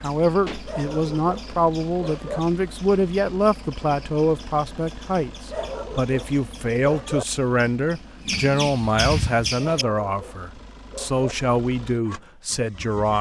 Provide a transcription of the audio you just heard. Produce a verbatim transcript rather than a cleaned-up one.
However, it was not probable that the convicts would have yet left the plateau of Prospect Heights. But if you fail to surrender, General Miles has another offer. So shall we do, said Geronimo.